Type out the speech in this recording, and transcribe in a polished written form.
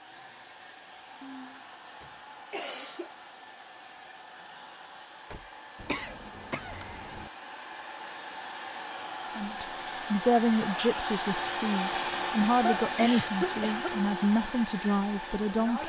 Observing that gypsies were thieves and hardly got anything to eat and had nothing to drive but a donkey.